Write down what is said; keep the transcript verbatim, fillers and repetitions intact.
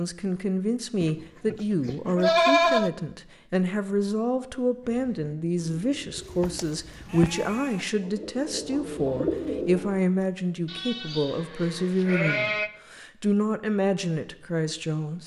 can convince me that you are a true penitent and have resolved to abandon these vicious courses which I should detest you for if I imagined you capable of persevering in. Do not imagine it, cries Jones.